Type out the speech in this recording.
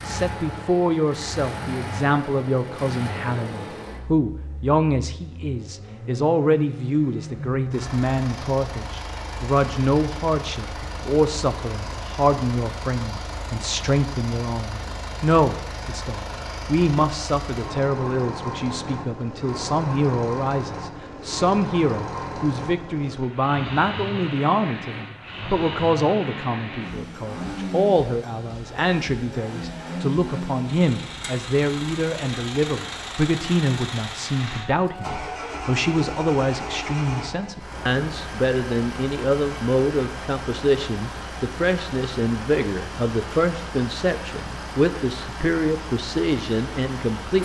Set before yourself the example of your cousin Hannibal, who, young as he is already viewed as the greatest man in Carthage. Grudge no hardship or suffering to harden your frame and strengthen your arm. No, Gustav, we must suffer the terrible ills which you speak of until some hero arises, some hero whose victories will bind not only the army to him, but will cause all the common people of Carthage, all her allies and tributaries, to look upon him as their leader and deliverer. Brigatina would not seem to doubt him, though she was otherwise extremely sensitive. And better than any other mode of composition, the freshness and vigor of the first conception, with the superior precision and complete